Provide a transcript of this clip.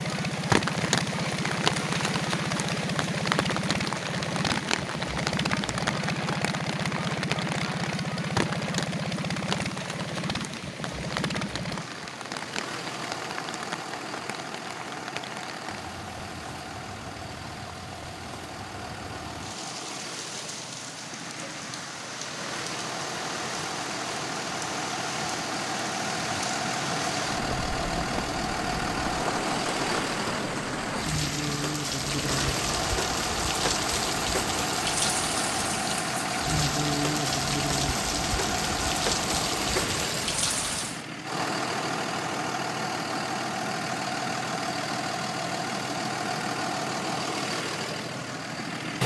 (no speech)